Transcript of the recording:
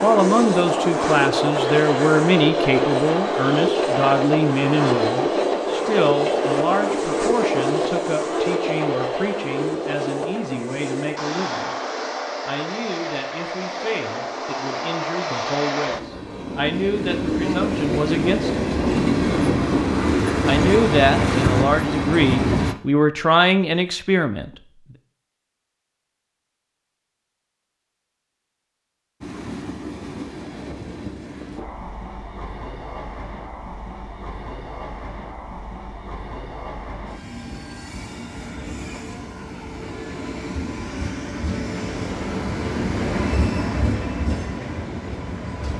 While among those two classes there were many capable, earnest, godly men and women, still a large proportion took up teaching or preaching as an easy way to make a living. I knew that if we failed, it would injure the whole race. I knew that the presumption was against us. I knew that, in a large degree, we were trying an experiment.